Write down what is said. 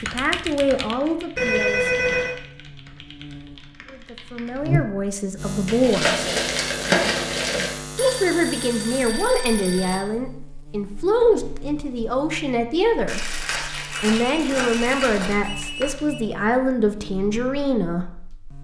To cast away all of the appeals with the familiar voices of the boars. This river begins near one end of the island and flows into the ocean at the other. And then he remembered that this was the island of Tangerina.